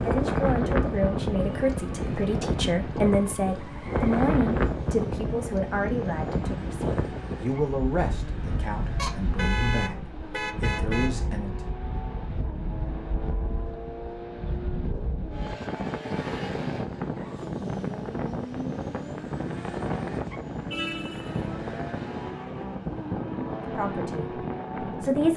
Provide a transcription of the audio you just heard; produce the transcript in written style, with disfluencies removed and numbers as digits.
As each girl entered the room, she made a curtsy to the pretty teacher and then said, "Good morning," to the pupils who had already arrived and took her seat. "You will arrest the Count and bring him back, if there is any." Property. So these